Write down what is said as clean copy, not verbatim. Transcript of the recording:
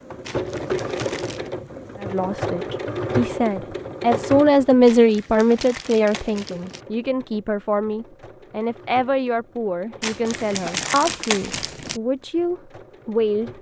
I've lost it, he said, as soon as the misery permitted clear thinking. You can keep her for me, and if ever you are poor, you can sell her. Ask me, would you? Wailed